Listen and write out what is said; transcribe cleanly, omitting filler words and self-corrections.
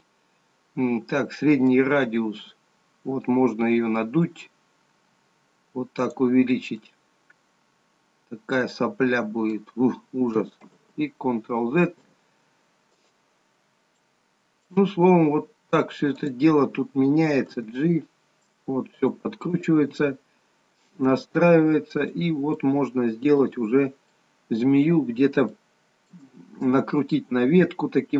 Так, средний радиус, вот можно ее надуть, вот так увеличить. Такая сопля будет, ужас. И Ctrl-Z. Ну, словом, вот так все это дело тут меняется. G, вот все подкручивается, настраивается. И вот можно сделать уже змею, где-то накрутить на ветку таким